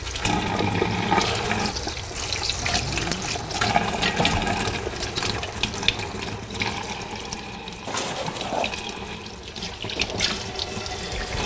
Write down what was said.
(no speech)